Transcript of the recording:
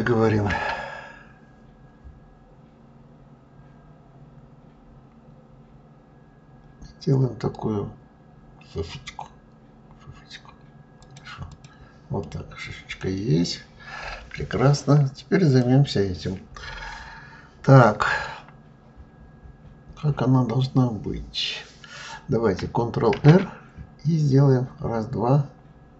Говорим. Делаем такую шишечку. Хорошо. Вот так, шишечка есть. Прекрасно. Теперь займемся этим. Так. Как она должна быть? Давайте Ctrl-R и сделаем. Раз, два.